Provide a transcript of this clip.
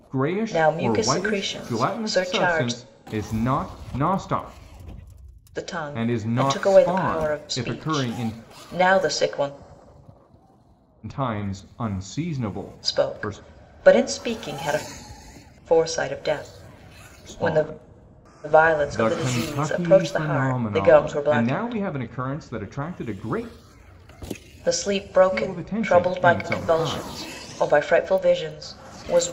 Grayish now, mucus or whitish gelatinous substance is not nostoc. The tongue and is not took away the power of speech. If occurring in now the sick one times unseasonable spoke, but in speaking had a foresight of death. When the violence of the disease approached the heart, the gums were blackened. And now we have an occurrence that attracted a great the sleep broken, troubled by convulsions, or by frightful visions, was